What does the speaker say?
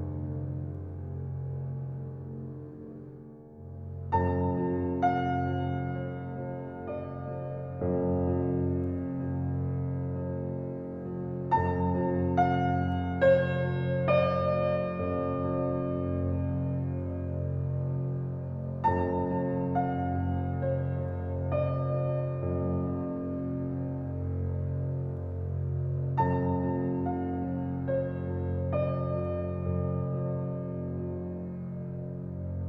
(no speech)